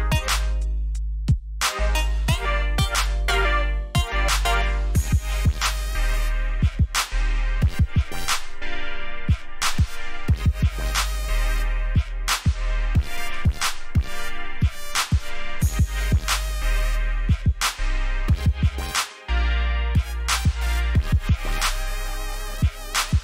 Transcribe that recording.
(no speech)